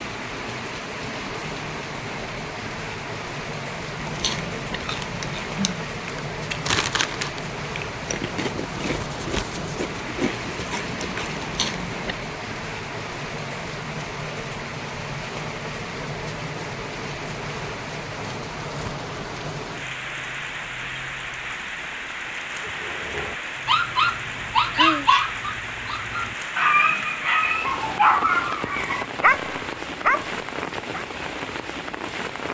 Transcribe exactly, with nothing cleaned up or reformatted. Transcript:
(no speech)